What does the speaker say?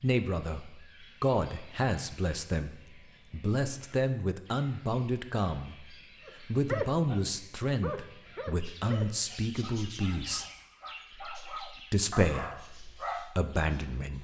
Nay, brother, God has blessed them with unbounded calm, with boundless strength, with unspeakable peace. Despair, abandonment,